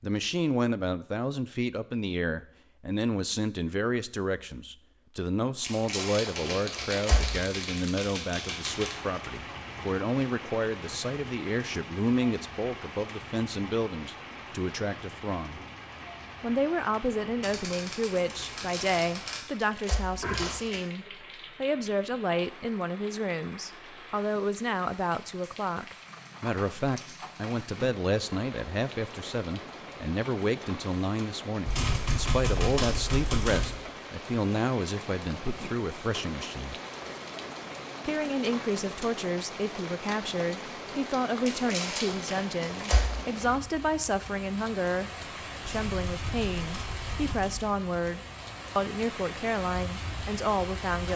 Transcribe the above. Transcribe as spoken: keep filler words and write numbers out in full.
The machine went about a thousand feet up in the air and then was sent in various directions, to the no small delight of a large crowd that gathered in the meadow back of the Swift property, for it only required the sight of the airship looming its bulk above the fence and buildings to attract a throng. When they were opposite an opening through which, by day, the doctor's house could be seen, they observed a light in one of his rooms, although it was now about two o'clock. Matter of fact, I went to bed last night at half after seven and never waked until nine this morning. In spite of all that sleep and rest, I feel now as if I'd been put through a threshing machine. Fearing an increase of tortures if he were captured, he thought of returning to his dungeon. Exhausted by suffering and hunger, trembling with pain, he pressed onward. Near Fort Caroline, and all were found guilty.